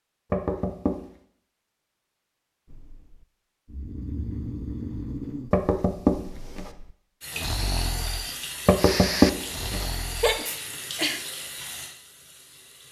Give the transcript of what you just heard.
(no speech)